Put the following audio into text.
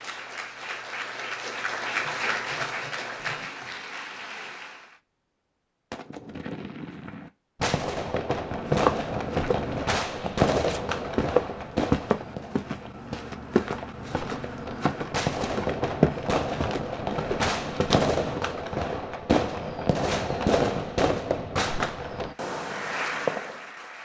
(no speech)